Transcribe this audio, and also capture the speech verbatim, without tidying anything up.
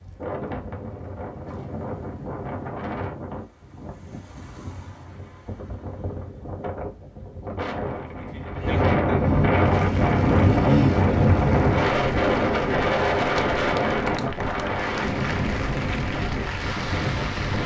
(no speech)